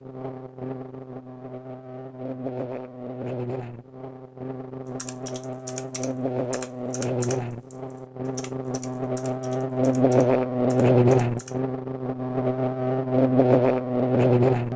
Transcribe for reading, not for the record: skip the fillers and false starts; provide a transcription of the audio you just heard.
(no speech)